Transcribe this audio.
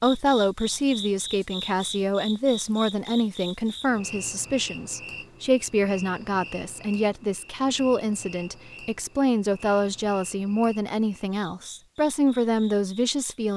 Othello perceives the escaping Cassio, and this, more than anything, confirms his suspicions. Shakespeare has not got this, and yet this casual incident explains Othello's jealousy more than anything else, expressing for them those vicious feelings